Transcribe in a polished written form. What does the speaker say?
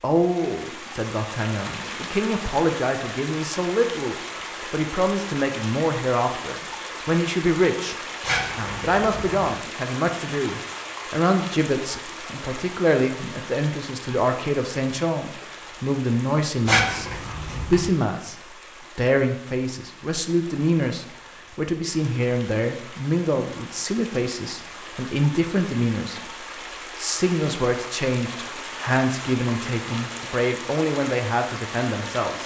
"Oh," said D'Artagnan, "the king apologized for giving me so little, but he promised to make it more hereafter, when he should be rich. But I must be gone, having much to do." Around the gibbets, and particularly at the entrances to the Arcade of Saint Jean, moved a noisy mass, busy mass. Daring faces, resolute demeanors were to be seen here and there, mingled with silly faces and indifferent demeanors. Signals were exchanged, hands given and taken, brave only when they had to defend themselves.